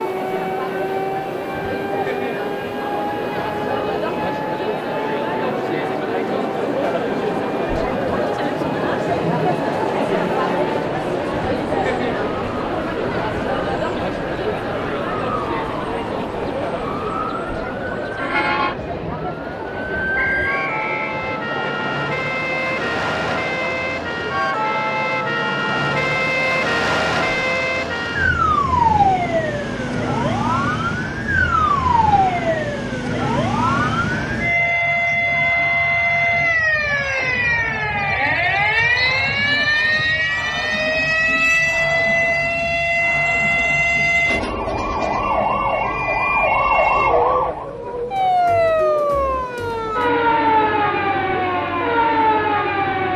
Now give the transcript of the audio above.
(no speech)